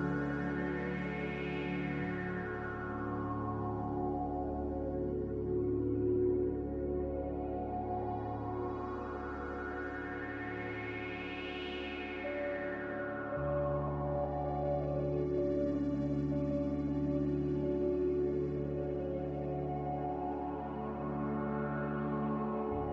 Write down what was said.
(no speech)